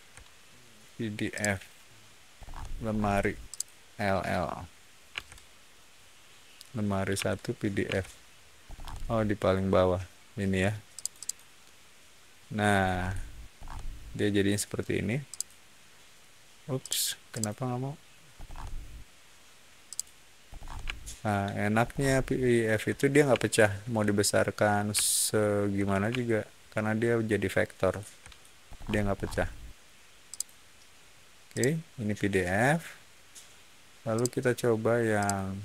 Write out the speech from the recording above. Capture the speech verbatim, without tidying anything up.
P D F lemari L L, lemari satu P D F. Oh, di paling bawah ini ya. Nah, dia jadinya seperti ini. Ups, kenapa nggak mau? Nah, enaknya P D F itu dia nggak pecah, mau dibesarkan segimana juga, karena dia jadi vektor, dia nggak pecah. Oke, ini P D F. Lalu kita coba yang